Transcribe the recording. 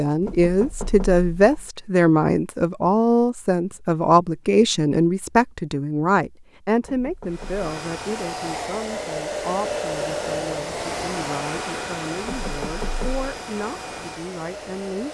then is to divest their minds of all sense of obligation and respect to doing right, and to make them feel that it is in some sense optional if they want to do right and leave or not to do right and leave